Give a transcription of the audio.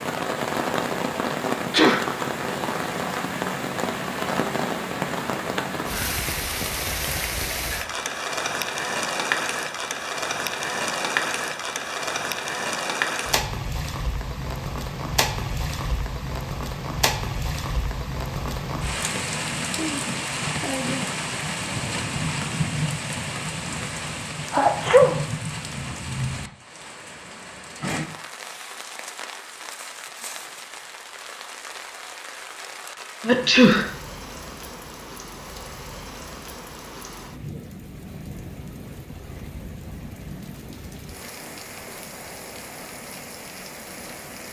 Achoo.